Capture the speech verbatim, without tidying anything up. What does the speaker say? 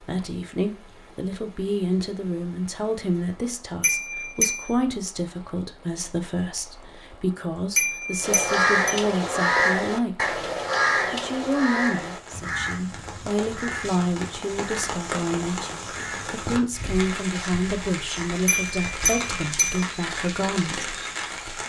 That evening, the little bee entered the room and told him that this task was quite as difficult as the first, because the sisters were all exactly alike. "But you will know," said she, "by a little fly which you will discover on nature." The prince came from behind the bush, and the little duck begged him to give back her garment.